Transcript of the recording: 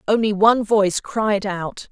Only one voice cried out,